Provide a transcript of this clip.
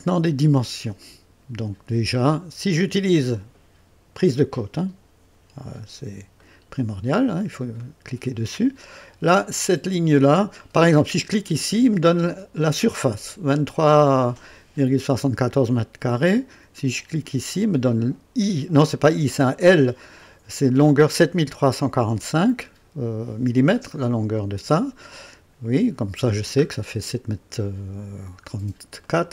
Maintenant des dimensions. Donc déjà, si j'utilise prise de côte, c'est primordial, il faut cliquer dessus. Là, cette ligne-là, par exemple, si je clique ici, il me donne la surface, 23,74 mètres carrés. Si je clique ici, il me donne I, non, c'est pas I, c'est un L, c'est une longueur 7345 mm, la longueur de ça. Oui, comme ça je sais que ça fait 7,34 m,